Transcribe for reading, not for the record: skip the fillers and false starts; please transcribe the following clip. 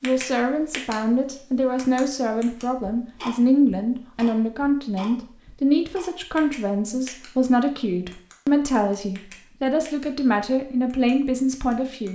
Where servants abounded and there was no servant problem, as in England and on the Continent, the need for such contrivances was not acute. Mentality. Let us look at the matter in a plain business point of view.